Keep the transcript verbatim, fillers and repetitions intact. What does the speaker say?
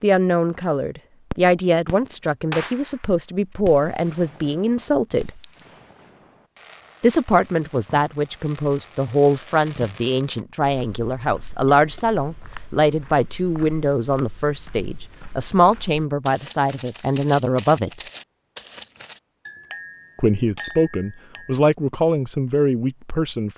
The unknown colored. The idea at once struck him that he was supposed to be poor and was being insulted. This apartment was that which composed the whole front of the ancient triangular house, a large salon, lighted by two windows on the first stage, a small chamber by the side of it, and another above it. When he had spoken, was like recalling some very weak person